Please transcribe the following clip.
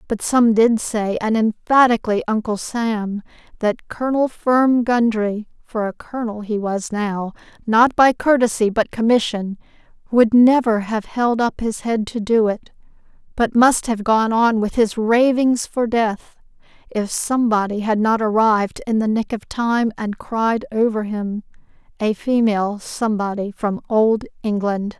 But some did say, and emphatically Uncle Sam, that Colonel Firm Gundry, for a colonel he was now, not by courtesy but commission, would never have held up his head to do it, but must have gone on with his ravings for death, if somebody had not arrived in the nick of time and cried over him, a female somebody from old England.